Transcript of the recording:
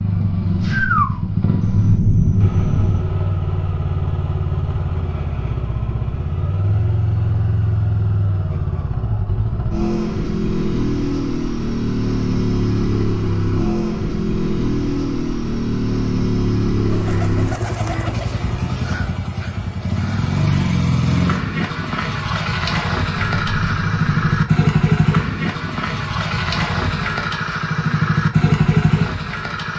(no speech)